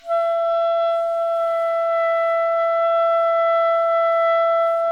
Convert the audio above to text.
(no speech)